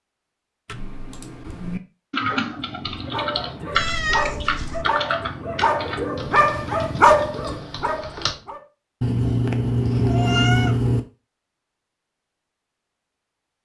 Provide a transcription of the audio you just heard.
(no speech)